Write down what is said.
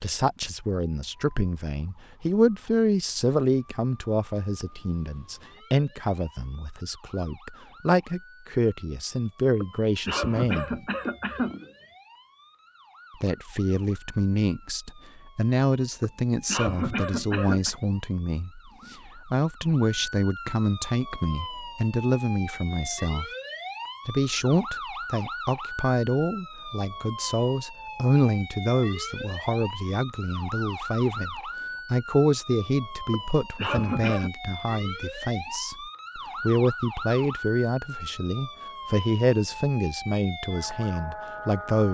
to such as were in the stripping vein, he would very civilly come to offer his attendance, and cover them with his cloak, like a courteous and very gracious man. That fear left me next, and now it is the thing itself that is always haunting me. I often wish they would come and take me, and deliver me from myself. To be short, they occupied all, like good souls, only to those that were horribly ugly and ill-favoured. I caused their head to be put within a bag to hide their face, wherewith he played very artificially, for he had his fingers made to his hand, like those